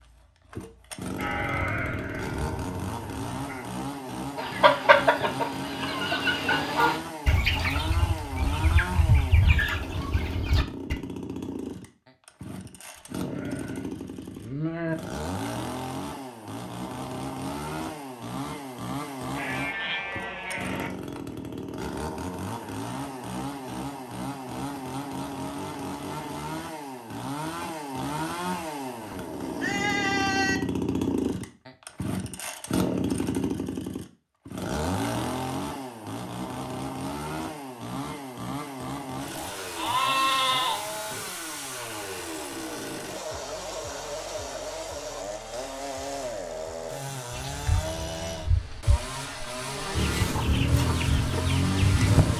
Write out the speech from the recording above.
(no speech)